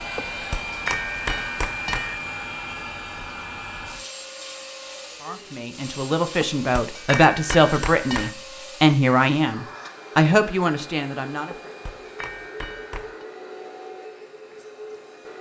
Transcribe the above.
embarked me into a little fishing boat about to sail for Brittany, and here I am. I hope you understand that I'm not afraid.